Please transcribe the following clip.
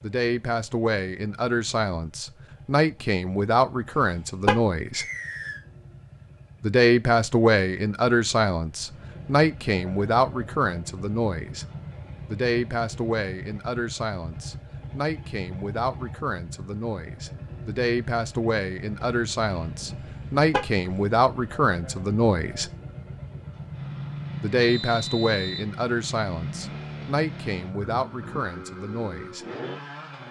The day passed away in utter silence. Night came without recurrence of the noise. The day passed away in utter silence. Night came without recurrence of the noise. The day passed away in utter silence. Night came without recurrence of the noise. The day passed away in utter silence. Night came without recurrence of the noise. The day passed away in utter silence. Night came without recurrence of the noise.